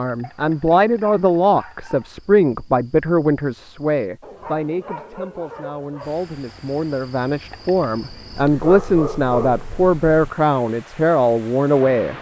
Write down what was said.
And blighted are the locks of spring by bitter winter's sway. Thy naked temples now in baldness mourn their vanished form, and glistens now that poor bare crown, its hair all worn away.